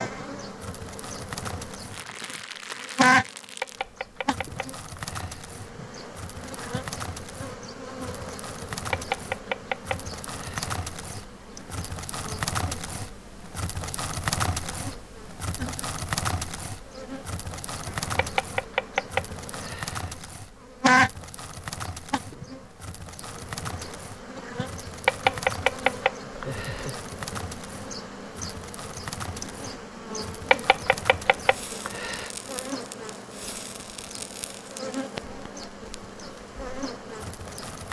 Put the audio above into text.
(no speech)